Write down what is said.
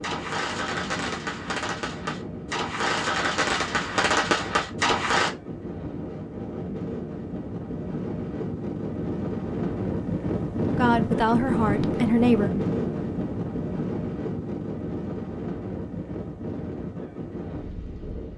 God without her heart and her neighbor.